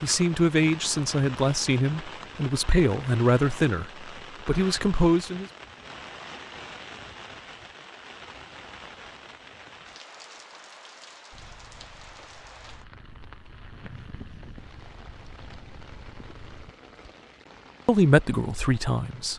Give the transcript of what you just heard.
He seemed to have aged since I had last seen him, and was pale and rather thinner, but he was composed in his... I only met the girl 3 times.